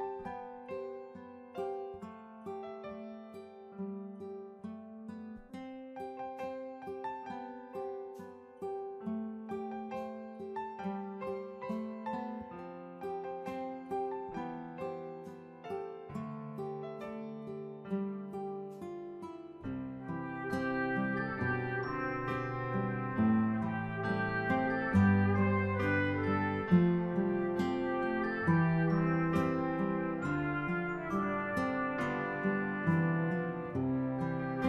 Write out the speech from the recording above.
(no speech)